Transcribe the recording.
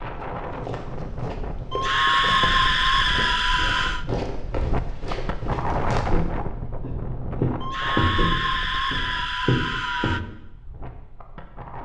(no speech)